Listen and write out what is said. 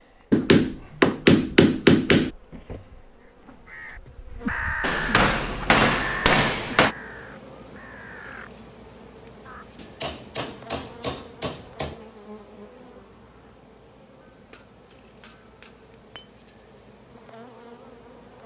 (no speech)